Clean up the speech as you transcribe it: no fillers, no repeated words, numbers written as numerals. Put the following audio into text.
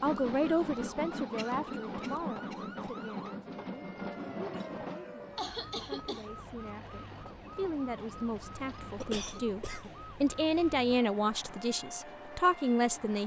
"I'll go right over to Spencerville after him tomorrow," said Mary resolutely, which went away soon after, feeling that it was the most tactful thing to do. And Anne and Diana washed the dishes, talking less than they